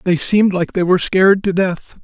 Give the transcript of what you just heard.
They seemed like they were scared to death.